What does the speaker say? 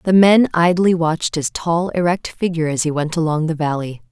The men idly watched his tall, erect figure as he went along the valley.